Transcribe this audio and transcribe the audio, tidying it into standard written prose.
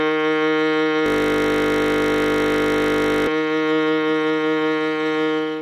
(no speech)